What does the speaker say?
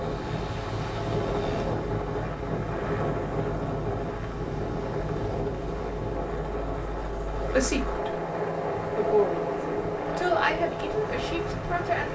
A seafood. So I have eaten a sheep's trotter and